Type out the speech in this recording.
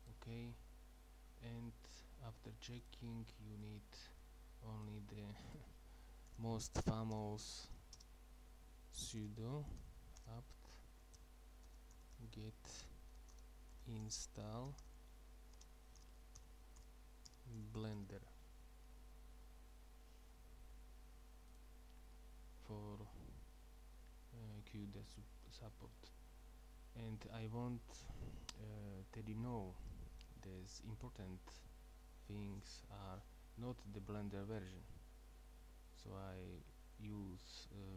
Okay, and after checking you need only the most famous sudo apt get install Blender for QD support. And I want that you know these important things are not the Blender version, so I use